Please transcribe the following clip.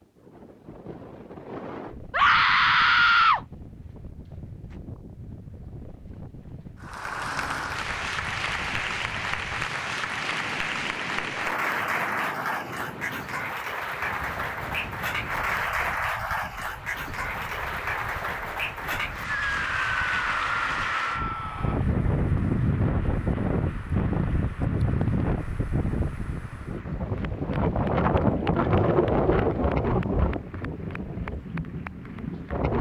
(no speech)